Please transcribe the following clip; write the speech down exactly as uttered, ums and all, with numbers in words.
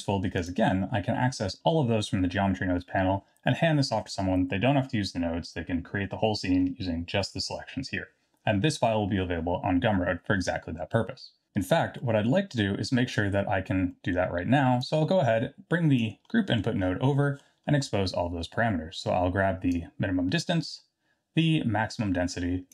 because again, I can access all of those from the Geometry Nodes panel and hand this off to someone. They don't have to use the nodes. They can create the whole scene using just the selections here. And this file will be available on Gumroad for exactly that purpose. In fact, what I'd like to do is make sure that I can do that right now. So I'll go ahead, bring the group input node over and expose all of those parameters. So I'll grab the minimum distance, the maximum density,